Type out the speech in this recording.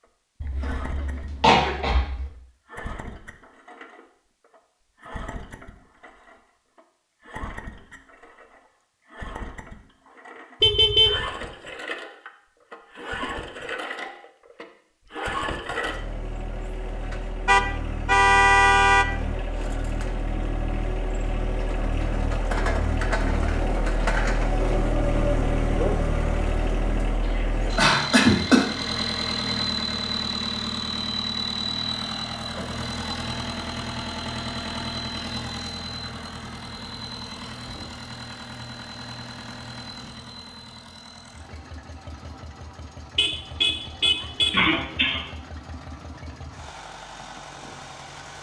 (no speech)